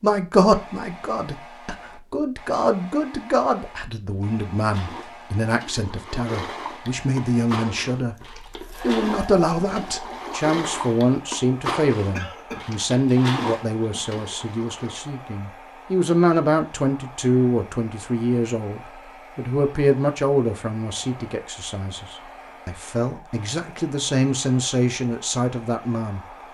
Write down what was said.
My God, my God! Good God, good God!" added the wounded man in an accent of terror, which made the young men shudder. "We will not allow that." Chance for once seemed to favour them in sending what they were so assiduously seeking. He was a man about 22 or 23 years old, but who appeared much older from ascetic exercises. I felt exactly the same sensation at sight of that man